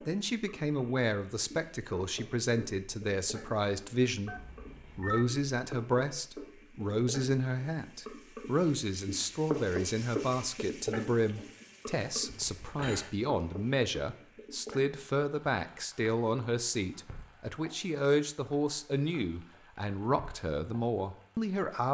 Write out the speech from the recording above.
Then she became aware of the spectacle she presented to their surprised vision. Roses at her breast, roses in her hat, roses and strawberries in her basket to the brim. Tess, surprised beyond measure, slid further back still on her seat, at which she urged the horse anew and rocked her the more. Only her